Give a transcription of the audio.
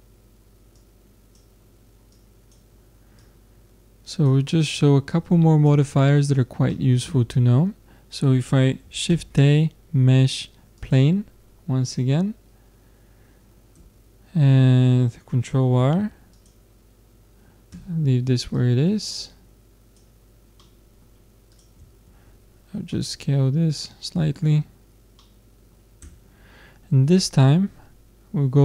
So we'll just show a couple more modifiers that are quite useful to know. So if I Shift A, Mesh, Plane, once again, and Control R, leave this where it is. I'll just scale this slightly. And this time we'll go